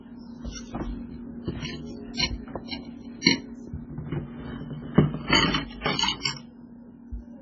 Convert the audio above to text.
(no speech)